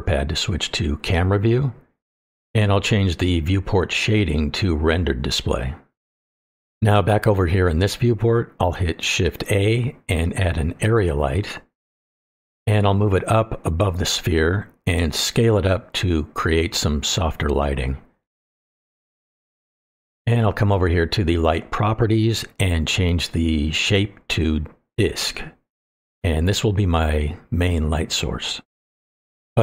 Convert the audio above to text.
pad to switch to camera view, and I'll change the viewport shading to rendered display. Now back over here in this viewport, I'll hit Shift A and add an area light, and I'll move it up above the sphere and scale it up to create some softer lighting. And I'll come over here to the light properties and change the shape to disk. And this will be my main light source.